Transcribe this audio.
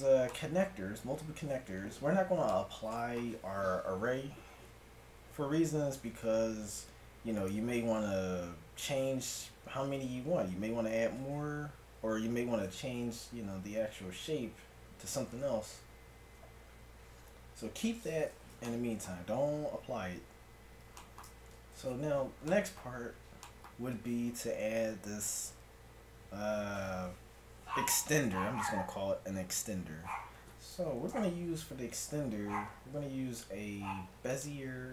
connectors, multiple connectors. We're not going to apply our array for reasons because, you know, you may want to change how many you want. You may want to add more, or you may want to change, you know, the actual shape to something else. So keep that in the meantime. Don't apply it. So now the next part would be to add this extender. I'm just going to call it an extender. So we're going to use for the extender, we're going to use a Bezier